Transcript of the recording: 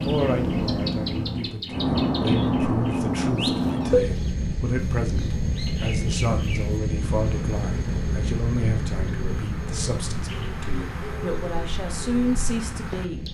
Alright, I can give the prove the truth of my tale. But at present, as the sun is already far declined, I shall only have time to repeat the substance of it to you. But what I shall soon cease to be.